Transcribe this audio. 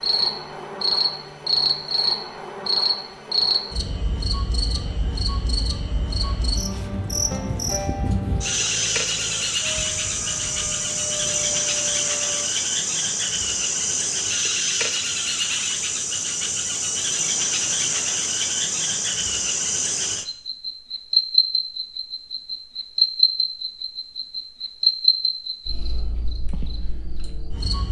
(no speech)